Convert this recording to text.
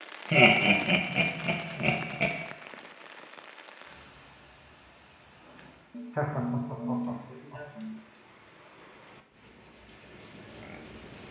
(no speech)